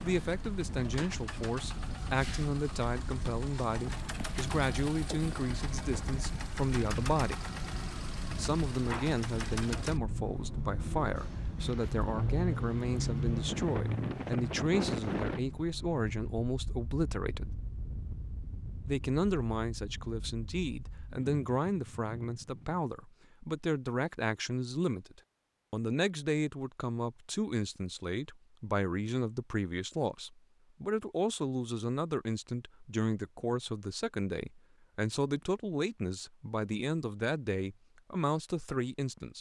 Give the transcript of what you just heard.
The effect of this tangential force, acting on the tide-compelling body, is gradually to increase its distance from the other body. Some of them again have been metamorphosed by fire, so that their organic remains have been destroyed, and the traces of their aqueous origin almost obliterated. They can undermine such cliffs indeed, and then grind the fragments to powder, but their direct action is limited. On the next day it would come up 2 instants late, by reason of the previous loss, but it also loses another instant during the course of the second day, and so the total lateness by the end of that day amounts to 3 instants.